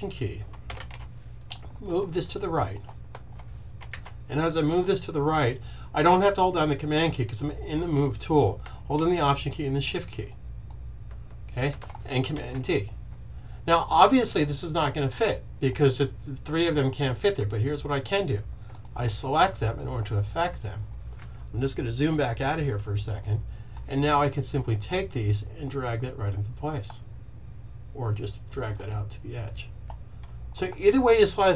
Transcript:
key. Move this to the right. And as I move this to the right, I don't have to hold down the command key because I'm in the move tool. Holding the option key and the shift key. Okay, and command D. Now obviously this is not going to fit because the three of them can't fit there, but here's what I can do. I select them in order to affect them. I'm just going to zoom back out of here for a second, and now I can simply take these and drag that right into place, or just drag that out to the edge. So either way you slice